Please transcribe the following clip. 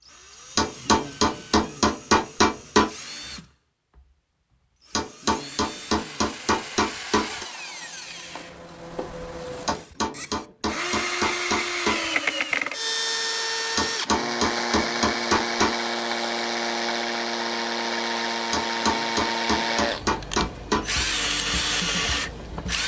(no speech)